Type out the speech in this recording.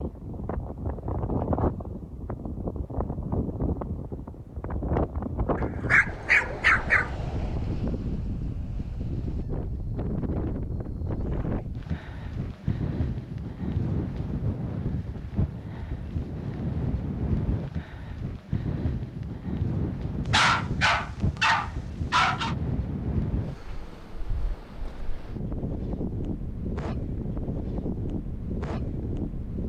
(no speech)